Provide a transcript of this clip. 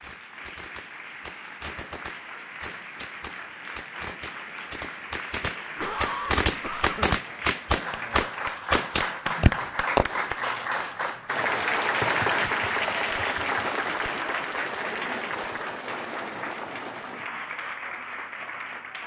(no speech)